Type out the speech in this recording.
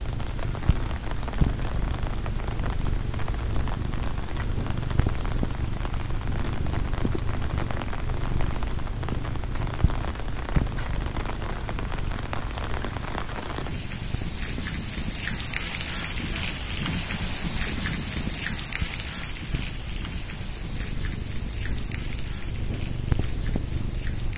(no speech)